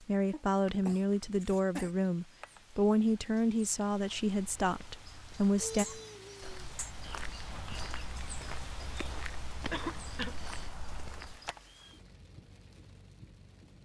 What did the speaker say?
Mary followed him nearly to the door of the room, but when he turned he saw that she had stopped, and was standing.